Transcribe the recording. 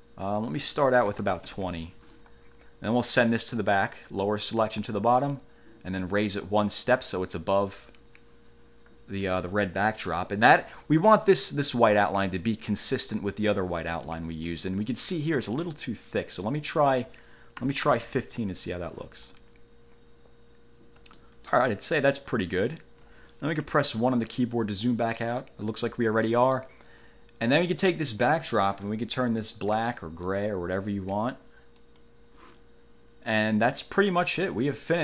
Let me start out with about 20. And then we'll send this to the back, lower selection to the bottom, and then raise it 1 step so it's above the red backdrop. And that we want this white outline to be consistent with the other white outline we used. And we can see here it's a little too thick. So let me try 15 and see how that looks. All right, I'd say that's pretty good. Then we can press 1 on the keyboard to zoom back out. It looks like we already are. And then we can take this backdrop and we can turn this black or gray or whatever you want. And that's pretty much it. We have finished.